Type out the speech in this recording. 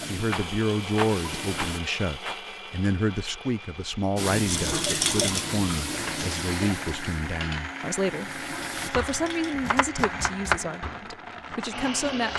He heard the bureau drawers open and shut, and then heard the squeak of a small writing desk that stood in the corner as the leaf was turned down. Hours later, but for some reason he hesitated to use his argument, which had come so naturally